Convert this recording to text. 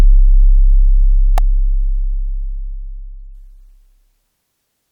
(no speech)